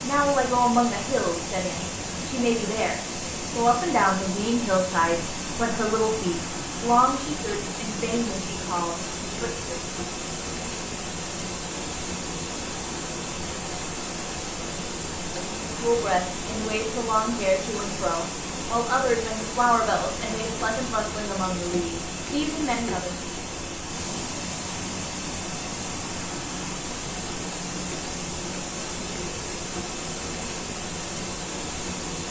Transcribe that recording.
Now, while among the hills setting, she may be there. So up and down the green hillside went her little feet. Long she searched, in vain when she called, but cool breath and waved her long hair to and fro, while others rang the flower bells and made a pleasant rustling among the leaves. These and many others.